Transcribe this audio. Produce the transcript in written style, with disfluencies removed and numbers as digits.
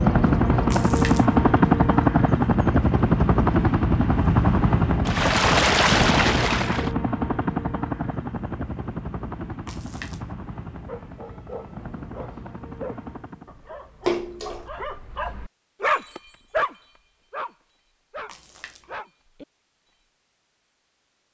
(no speech)